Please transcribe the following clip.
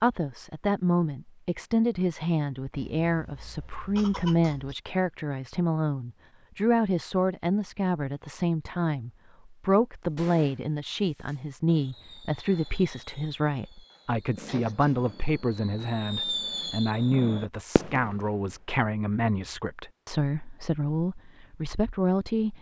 Athos, at that moment, extended his hand with the air of supreme command which characterized him alone, drew out his sword and the scabbard at the same time, broke the blade in the sheath on his knee, and threw the pieces to his right. I could see a bundle of papers in his hand, and I knew that the scoundrel was carrying a manuscript. "Sir," said Raoul, "respect royalty